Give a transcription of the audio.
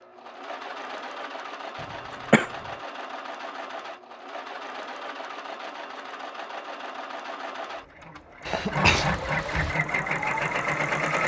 (no speech)